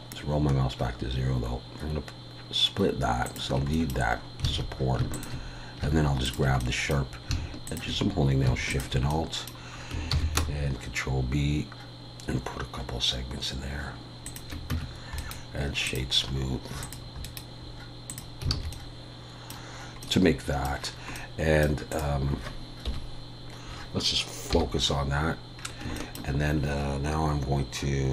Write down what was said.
Let's roll my mouse back to 0 though. I'm going to split that, so I'll need that support. And then I'll just grab the sharp edges. I'm holding down Shift and Alt and Control B and put a couple of segments in there. And shade smooth to make that. And let's just focus on that. And then now I'm going to